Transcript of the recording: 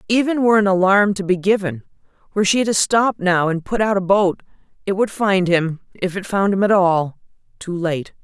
Even were an alarm to be given, were she to stop now and put out a boat, it would find him, if it found him at all, too late.